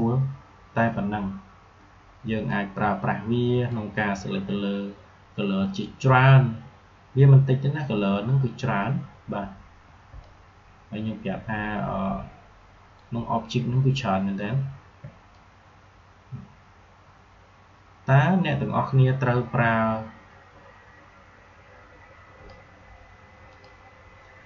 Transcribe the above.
tai phần năng dương ai pra vi nông ca sự lợi color chỉ tràn vì mình tích đến là color nó cứ tràn bà bây giờ đẹp ha nông object nó cứ tràn mình đến ta nè từng ornia trâu pra